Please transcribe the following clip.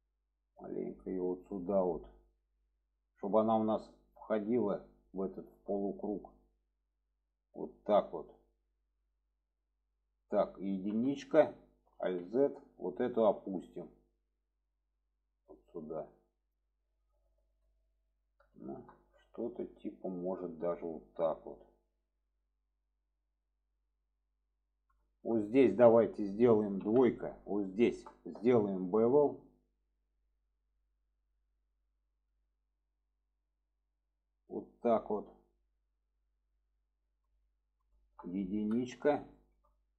Маленько ее вот сюда вот, чтобы она у нас входила в этот полукруг. Вот так вот. Так, единичка, Alt-Z, вот эту опустим. Вот сюда. Ну, что-то типа может даже вот так вот. Вот здесь давайте сделаем двойка. Вот здесь сделаем bevel. Вот так вот. Единичка.